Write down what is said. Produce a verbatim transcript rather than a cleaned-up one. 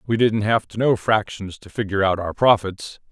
We didn't have to know fractions to figure out our profits.